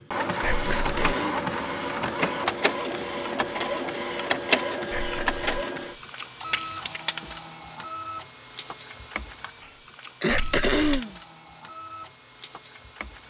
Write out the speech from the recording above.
(no speech)